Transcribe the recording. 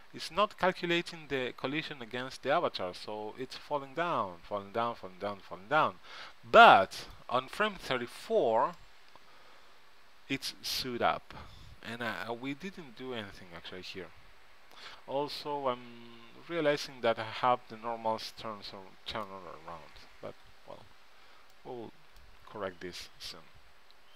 it's not calculating the collision against the avatar, so it's falling down, falling down, falling down, falling down. But on frame 34, it's stood up, and we didn't do anything actually here. Also, I'm realizing that I have the normals turned around, but well, we'll correct this soon.